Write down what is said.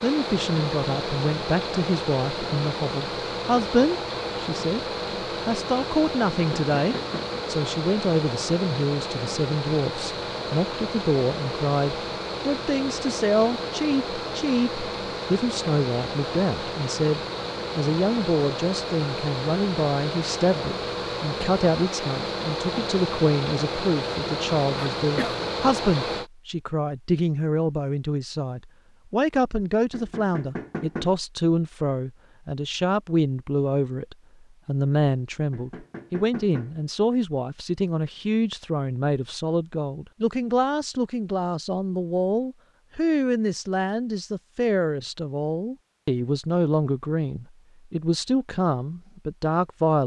Then the fisherman got up and went back to his wife in the hovel. "Husband," she said, "hast thou caught nothing today?" So she went over the 7 hills to the 7 dwarfs, knocked at the door and cried, "Good things to sell, cheap, cheap." Little Snow White looked out and said, as a young boar just then came running by, he stabbed it and cut out its heart and took it to the Queen as a proof that the child was dead. "Husband," she cried, digging her elbow into his side, "wake up and go to the flounder." It tossed to and fro, and a sharp wind blew over it, and the man trembled. He went in and saw his wife sitting on a huge throne made of solid gold. Looking glass on the wall, who in this land is the fairest of all?" The sea was no longer green. It was still calm, but dark violet